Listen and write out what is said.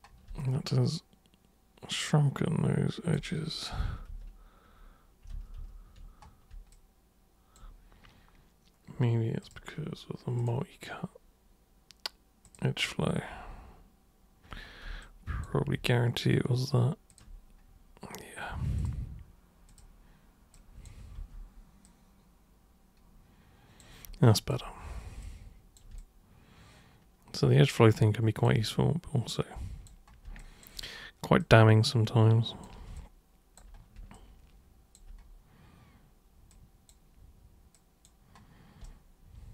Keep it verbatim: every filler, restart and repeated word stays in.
That has shrunken those edges. Maybe it's because of the multi-cut edge flow. Probably guarantee it was that. Yeah. That's better. So the edge flow thing can be quite useful, but also quite damning sometimes.